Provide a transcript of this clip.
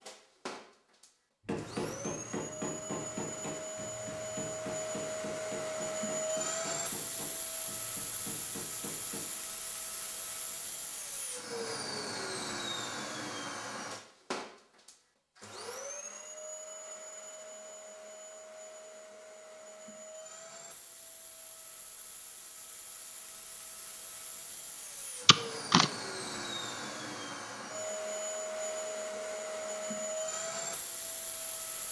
(no speech)